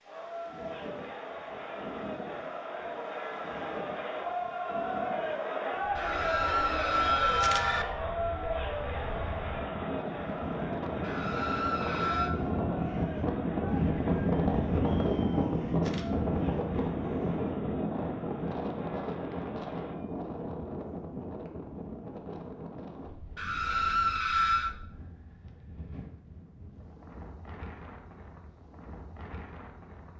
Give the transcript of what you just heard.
(no speech)